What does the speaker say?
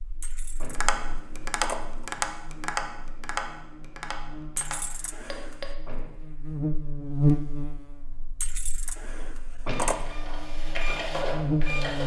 (no speech)